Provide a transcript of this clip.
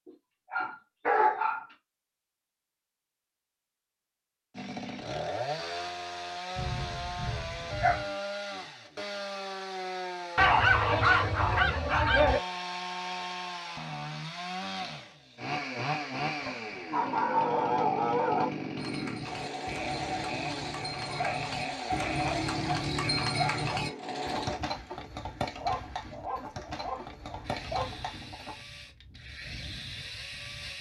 (no speech)